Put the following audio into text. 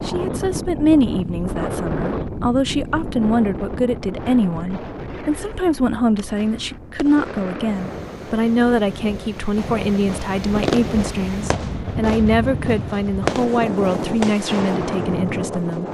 She had so spent many evenings that summer, although she often wondered what good it did anyone, and sometimes went home deciding that she could not go again. But I know that I can't keep 24 Indians tied to my apron strings, and I never could find in the whole wide world 3 nicer men to take an interest in them.